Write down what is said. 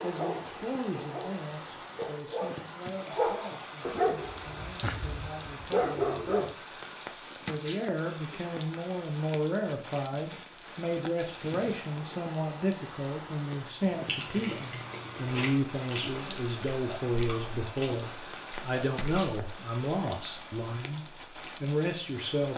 The air became more and more rarefied, made respiration somewhat difficult when we sent to people. And the youth answered as dolefully as before, I don't know, I'm lost, Lion. And rest yourself